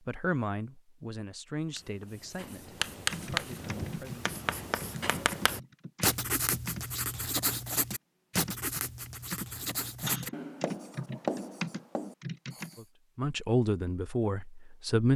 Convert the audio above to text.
but her mind was in a strange state of excitement, partly from the presence. Looked much older than before, submitted